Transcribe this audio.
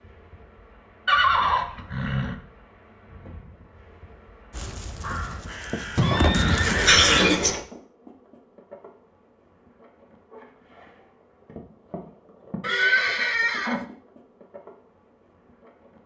(no speech)